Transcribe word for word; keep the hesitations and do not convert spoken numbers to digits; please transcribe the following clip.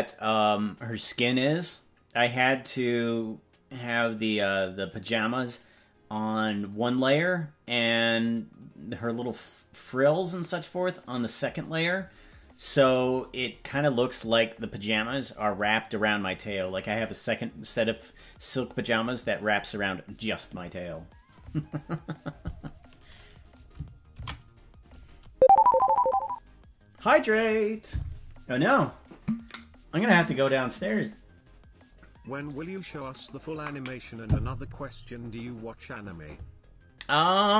um, her skin is. I had to have the uh, the pajamas on one layer and her little frills and such forth on the second layer. So it kind of looks like the pajamas are wrapped around my tail. Like I have a second set of silk pajamas that wraps around just my tail. Hydrate! Oh no. I'm gonna have to go downstairs. When will you show us the full animation? And another question, do you watch anime? Um...